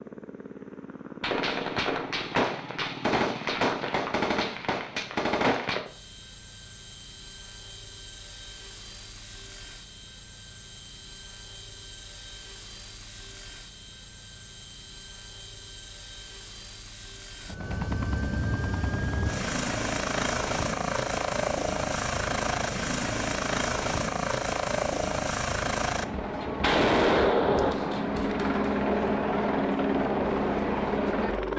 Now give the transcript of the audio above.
(no speech)